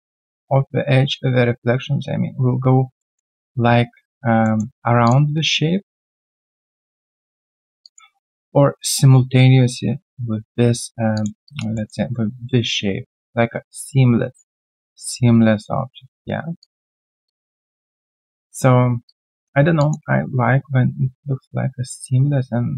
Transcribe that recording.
of the edge, the reflections, I mean, will go like around the shape or simultaneously with this, let's say with this shape, like a seamless object. Yeah. So I don't know, I like when it looks like a seamless, and